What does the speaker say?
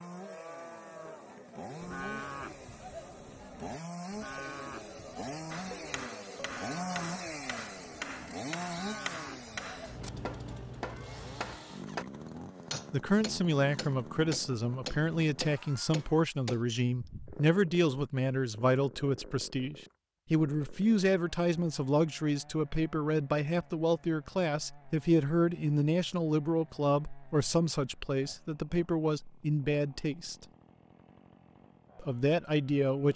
The current simulacrum of criticism, apparently attacking some portion of the regime, never deals with matters vital to its prestige. He would refuse advertisements of luxuries to a paper read by half the wealthier class if he had heard in the National Liberal Club or some such place that the paper was in bad taste. Of that idea which